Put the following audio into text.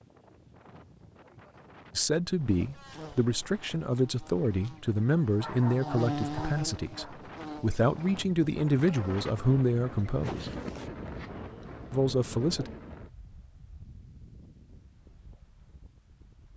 Said to be the restriction of its authority to the members in their collective capacities, without reaching to the individuals of whom they are composed. Levels of felicity